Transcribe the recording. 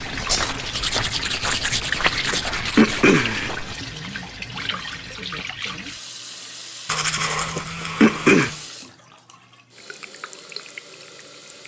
(no speech)